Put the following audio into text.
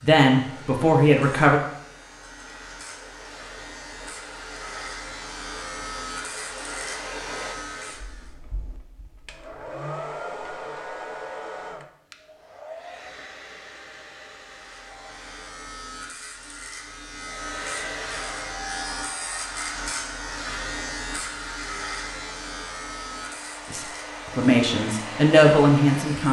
Then, before he had recovered... Acclamations, a noble and handsome